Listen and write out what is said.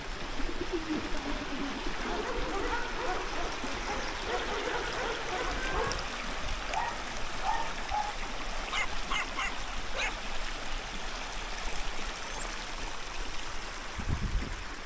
(no speech)